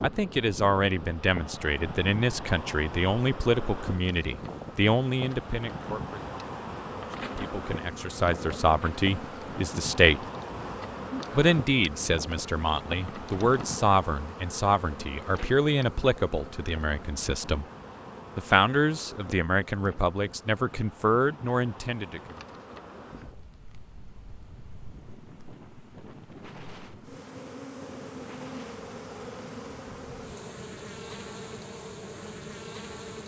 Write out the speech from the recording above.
I think it has already been demonstrated that in this country the only political community, the only independent corporate in which the people can exercise their sovereignty, is the state. But indeed, says Mr. Motley, the words sovereign and sovereignty are purely inapplicable to the American system. The founders of the American republics never conferred nor intended to confer.